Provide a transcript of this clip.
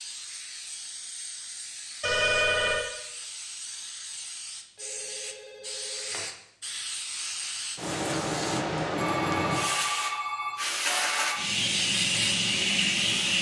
(no speech)